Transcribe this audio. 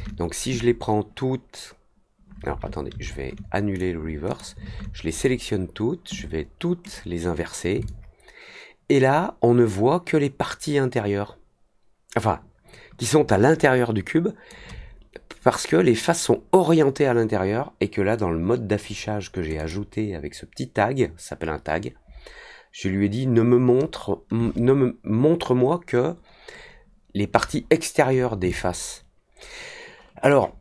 Donc si je les prends toutes, alors attendez, je vais annuler le reverse, je les sélectionne toutes, je vais toutes les inverser, et là on ne voit que les parties intérieures, enfin qui sont à l'intérieur du cube, parce que les faces sont orientées à l'intérieur, et que là dans le mode d'affichage que j'ai ajouté avec ce petit tag, ça s'appelle un tag, je lui ai dit ne me montre-moi que les parties extérieures des faces. Alors